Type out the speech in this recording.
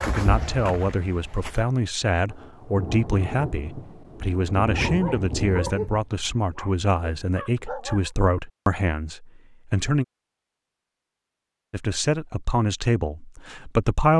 who could not tell whether he was profoundly sad or deeply happy, but he was not ashamed of the tears that brought the smart to his eyes and the ache to his throat or hands, and turning as if to set it upon his table, but the pile